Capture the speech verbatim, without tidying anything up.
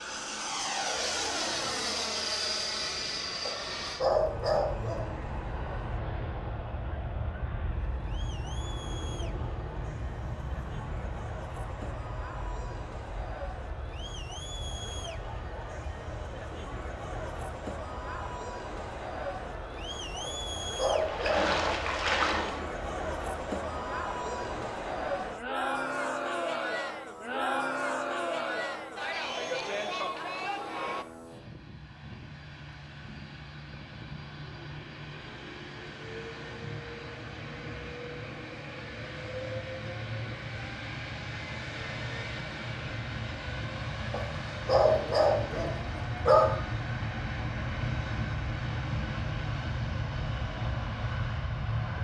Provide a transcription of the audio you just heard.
(no speech)